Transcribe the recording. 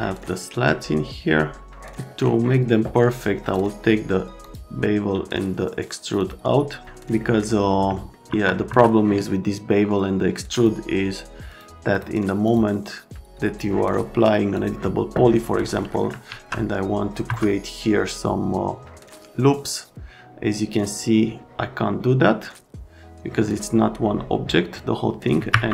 have the slats in here. To make them perfect, I will take the bevel and the extrude out, because yeah, the problem is with this bevel and the extrude is that in the moment that you are applying an editable poly, for example, and I want to create here some loops, as you can see I can't do that because it's not one object, the whole thing, and